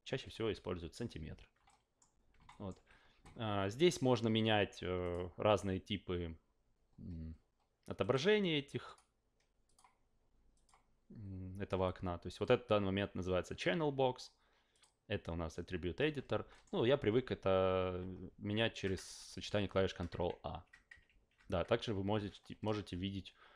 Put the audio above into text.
чаще всего используют сантиметр. Вот. Здесь можно менять разные типы отображения этого окна. То есть вот этот в данный момент называется Channel Box. Это у нас Attribute Editor. Ну, я привык это менять через сочетание клавиш Ctrl-A. Да, также вы можете видеть